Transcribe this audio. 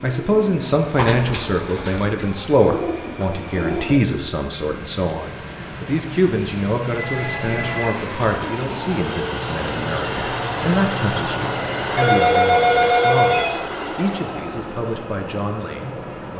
I suppose in some financial circles they might have been slower, wanting guarantees of some sort and so on. But these Cubans, you know, have got a sort of Spanish warmth of heart that you don't see in businessmen in America. And that touches you. And the other 6 novels. Each of these is published by John Lane,